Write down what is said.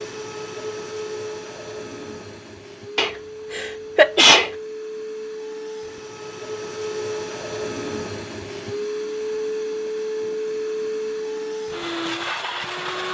(no speech)